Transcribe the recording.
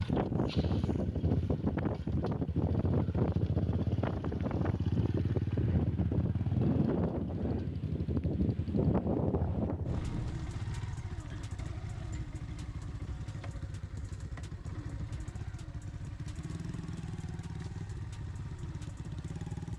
(no speech)